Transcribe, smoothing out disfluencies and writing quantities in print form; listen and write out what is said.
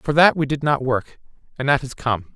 For that we did not work, and that has come.